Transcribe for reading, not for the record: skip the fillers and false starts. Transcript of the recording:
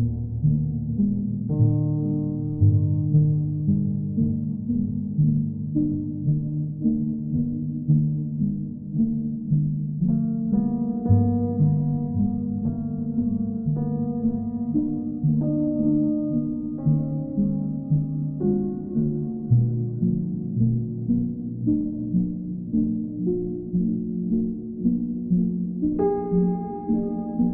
(no speech)